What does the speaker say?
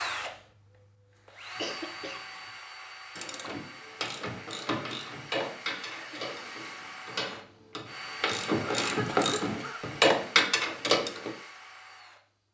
(no speech)